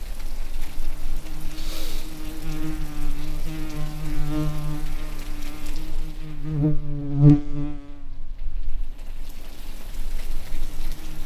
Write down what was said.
(no speech)